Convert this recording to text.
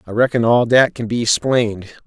I reckon all dat can be explained.